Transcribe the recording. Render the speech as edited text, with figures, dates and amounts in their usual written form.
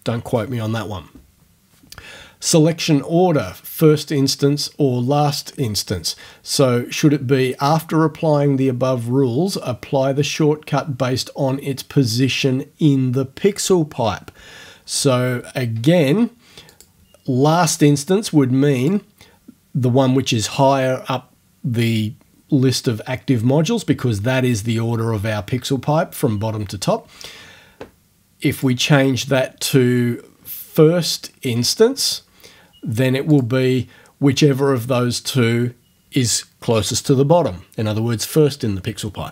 Don't quote me on that one. Selection order, first instance or last instance. So should it be after applying the above rules, apply the shortcut based on its position in the pixel pipe? So again, last instance would mean the one which is higher up the list of active modules, because that is the order of our pixel pipe from bottom to top. If we change that to first instance, then it will be whichever of those two is closest to the bottom. In other words, first in the pixel pipe.